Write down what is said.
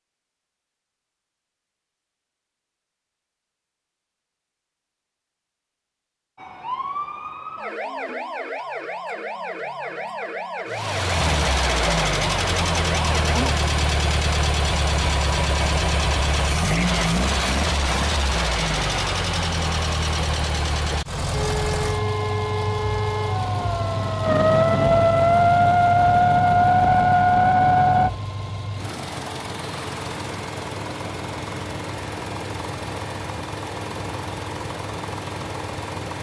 (no speech)